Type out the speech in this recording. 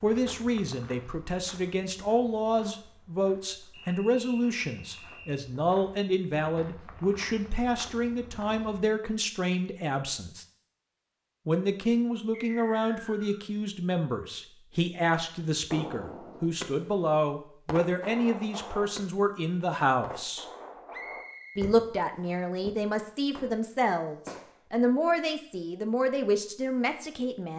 For this reason, they protested against all laws, votes, and resolutions as null and invalid which should pass during the time of their constrained absence. When the king was looking around for the accused members, he asked the speaker, who stood below, whether any of these persons were in the house. Be looked at merely, they must see for themselves, and the more they see, the more they wish to domesticate men